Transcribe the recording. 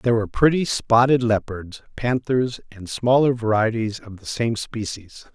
There were pretty spotted leopards, panthers, and smaller varieties of the same species.